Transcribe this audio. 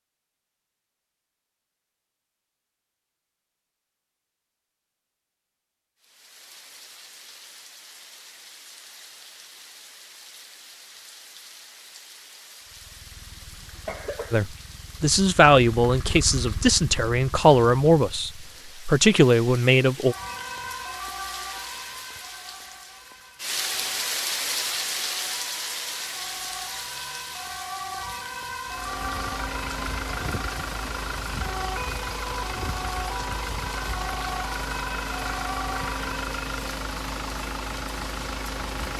This is valuable in cases of dysentery and cholera morbus, particularly when made of old.